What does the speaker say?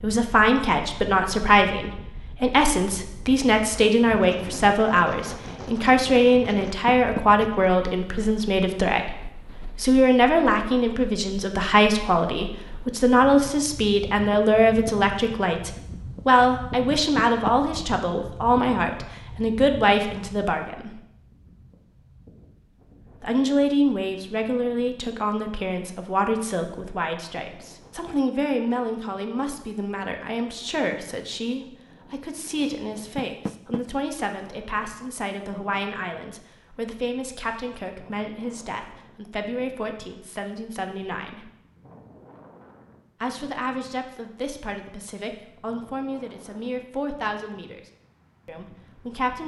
It was a fine catch, but not surprising. In essence, these nets stayed in our wake for several hours, incarcerating an entire aquatic world in prisons made of thread. So we were never lacking in provisions of the highest quality, which the Nautilus's speed and the allure of its electric light. Well, I wish him out of all his trouble with all my heart, and a good wife into the bargain. The undulating waves regularly took on the appearance of watered silk with wide stripes. "Something very melancholy must be the matter, I am sure," said she. I could see it in his face. On the 27th, it passed in sight of the Hawaiian Islands, where the famous Captain Cook met his death on February 14, 1779. As for the average depth of this part of the Pacific, I'll inform you that it's a mere 4,000 meters. When Captain